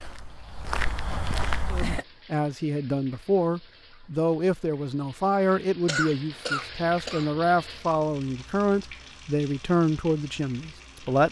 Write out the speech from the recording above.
as he had done before, though if there was no fire, it would be a useless task, and the raft following the current, they returned toward the chimneys. Spilett